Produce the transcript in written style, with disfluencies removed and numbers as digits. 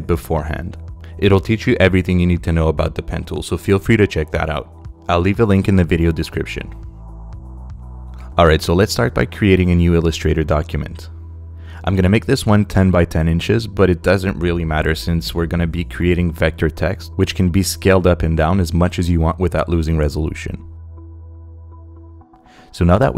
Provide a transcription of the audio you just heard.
beforehand. It'll teach you everything you need to know about the pen tool, so feel free to check that out. I'll leave a link in the video description. Alright, so let's start by creating a new Illustrator document. I'm going to make this one 10 by 10 inches, but it doesn't really matter since we're going to be creating vector text, which can be scaled up and down as much as you want without losing resolution. So now that